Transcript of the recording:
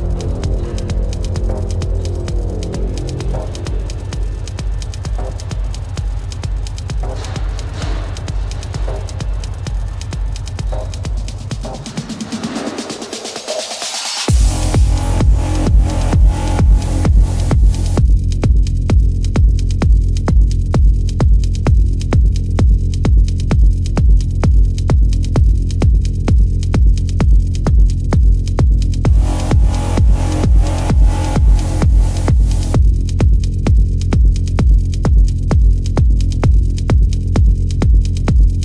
(no speech)